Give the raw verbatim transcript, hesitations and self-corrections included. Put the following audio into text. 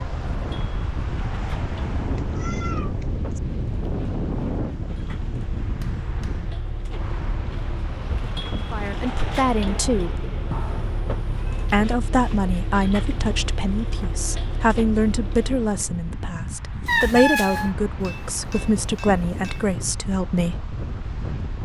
Fire and put that in too. And of that money I never touched a penny apiece, having learned a bitter lesson in the past, but laid it out in good works with Mister Glennie and Grace to help me.